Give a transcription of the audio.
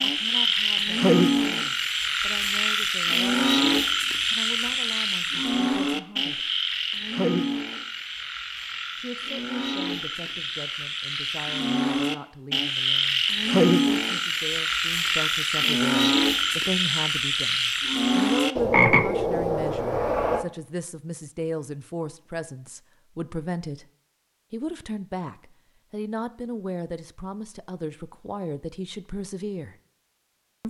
But I would not allow myself to harm it. She had certainly shown defective judgment in desiring me not to leave him alone. Mrs. Dale soon felt herself aware the thing had to be done. No little precautionary measure, such as this of Mrs. Dale's enforced presence, would prevent it. He would have turned back had he not been aware that his promise to others required that he should persevere.